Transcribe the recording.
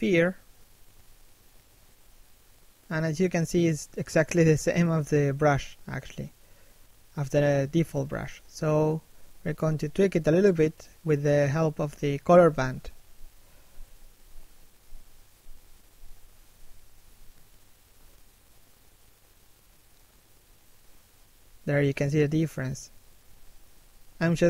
sphere, and as you can see it's exactly the same of the brush, actually, of the default brush. So we're going to tweak it a little bit with the help of the color band. There you can see the difference. I'm just